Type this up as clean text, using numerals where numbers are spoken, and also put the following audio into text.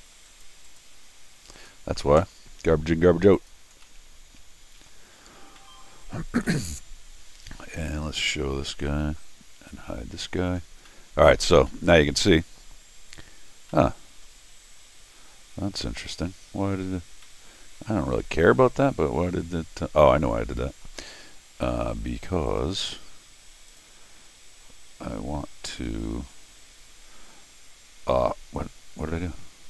That's why. Garbage in, garbage out. And let's show this guy and hide this guy. Alright, so now you can see. Huh. That's interesting. Why did it... I don't really care about that, but why did it... oh, I know why I did that. Because I want to... what did I do?